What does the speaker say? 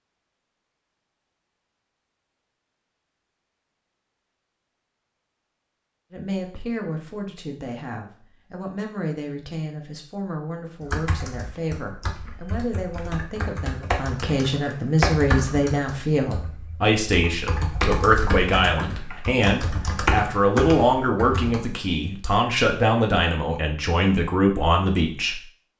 It may appear what fortitude they have, and what memory they retain of his former wonderful works in their favour, and whether they will not think of them upon occasion of the miseries they now feel. Ice Station to Earthquake Island, and after a little longer working of the key, Tom shut down the dynamo and joined the group on the beach.